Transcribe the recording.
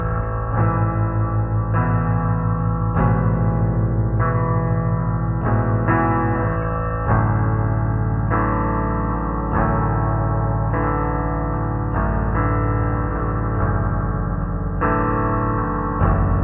(no speech)